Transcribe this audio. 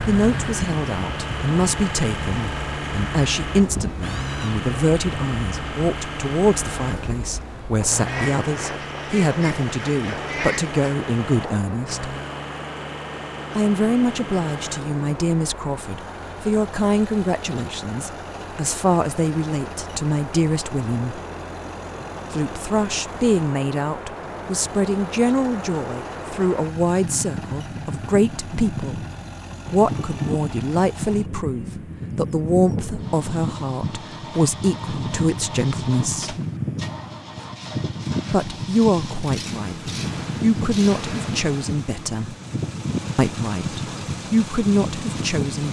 The note was held out and must be taken, and as she instantly, and with averted eyes, walked towards the fireplace where sat the others, he had nothing to do but to go in good earnest. I am very much obliged to you, my dear Miss Crawford, for your kind congratulations, as far as they relate to my dearest William. Flute Thrush, being made out, was spreading general joy through a wide circle of great people. What could more delightfully prove that the warmth of her heart was equal to its gentleness? But you are quite right. You could not have chosen better. Quite right. You could not have chosen